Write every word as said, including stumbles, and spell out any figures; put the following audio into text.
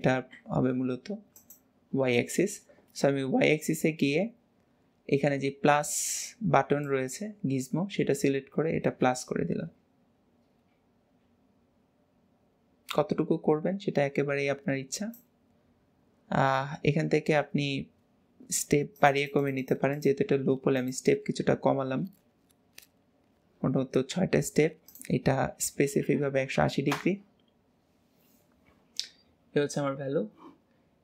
এটা হবে মূলত ওয়াই অ্যাক্সিস। সো আমি ওয়াই অ্যাক্সিসে গিয়ে এখানে যে প্লাস বাটন রয়েছে গিজমো সেটা সিলেক্ট করে এটা প্লাস করে দিলাম। কতটুকু করবেন সেটা একেবারেই আপনার ইচ্ছা। এখান থেকে আপনি স্টেপ বাড়িয়ে কমে নিতে পারেন, যেহেতু এটা লো বলে আমি স্টেপ কিছুটা কমালাম, মোটামুটি ছয়টা স্টেপ। এটা স্পেসিফিকভাবে একশো আশি ডিগ্রি। এ হচ্ছে আমার ভ্যালু।